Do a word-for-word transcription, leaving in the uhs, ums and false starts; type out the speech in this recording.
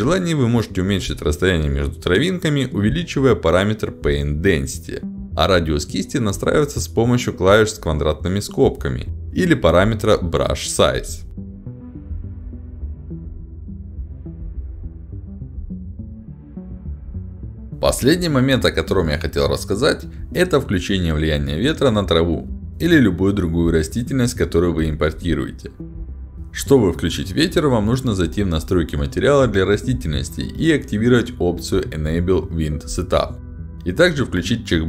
При желании вы можете уменьшить расстояние между травинками, увеличивая параметр Paint Density. А радиус кисти настраивается с помощью клавиш с квадратными скобками или параметра Brush Size. Последний момент, о котором я хотел рассказать, это включение влияния ветра на траву или любую другую растительность, которую вы импортируете. Чтобы включить ветер, вам нужно зайти в настройки материала для растительности и активировать опцию Enable Wind Setup. И также включить чекбокс